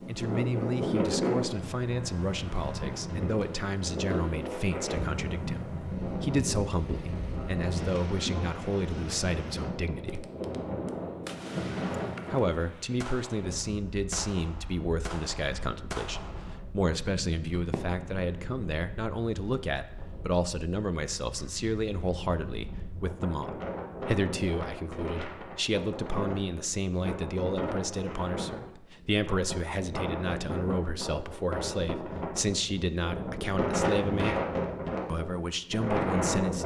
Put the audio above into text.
Intermittently, he discoursed on finance and Russian politics, and though at times the general made feints to contradict him, he did so humbly, and as though wishing not wholly to lose sight of his own dignity. However, to me personally, the scene did seem to be worth undisguised contemplation, more especially in view of the fact that I had come there not only to look at, but also to number myself sincerely and wholeheartedly with the mom. Hitherto, I concluded, she had looked upon me in the same light that the old empress did upon her servant, the empress who hesitated not to unrobe herself before her slave, since she did not account the slave a man. However, which jumbled one sentence